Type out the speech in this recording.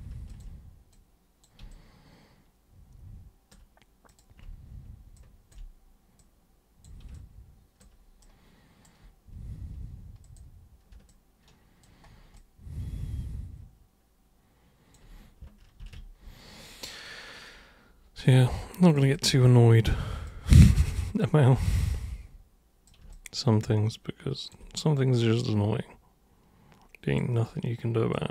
So yeah, I'm not going to get too annoyed about some things, because some things are just annoying. There ain't nothing you can do about it.